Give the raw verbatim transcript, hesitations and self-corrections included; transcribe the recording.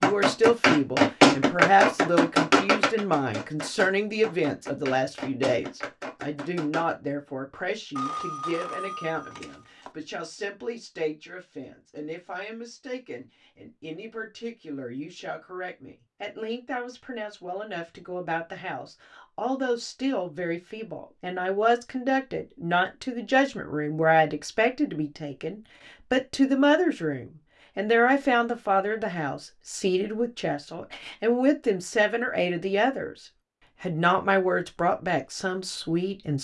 you are still feeble and perhaps a little confused in mind concerning the events of the last few days. I do not therefore press you to give an account of them, but shall simply state your offense, and if I am mistaken in any particular, you shall correct me. At length I was pronounced well enough to go about the house, although still very feeble, and I was conducted, not to the judgment room where I had expected to be taken, but to the mother's room. And there I found the father of the house, seated with Chestle, and with them seven or eight of the others. Had not my words brought back some sweet and